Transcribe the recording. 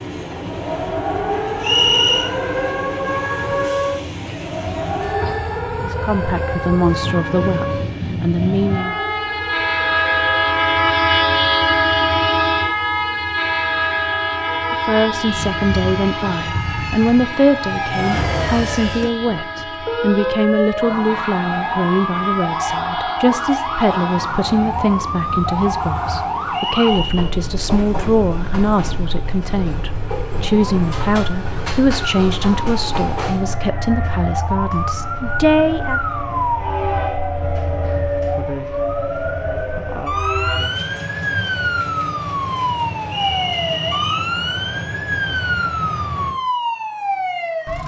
It's compact with the monster of the well, and the meaning. The first and second day went by, and when the third day came, Hyacinthia wept, and became a little blue flower growing by the roadside. Just as the peddler was putting the things back into his box, the Caliph noticed a small drawer and asked what it contained. Choosing the powder, he was changed into a stork and was kept in the palace gardens.